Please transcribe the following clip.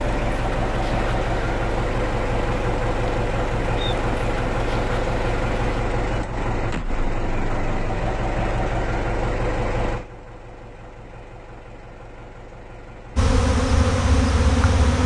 (no speech)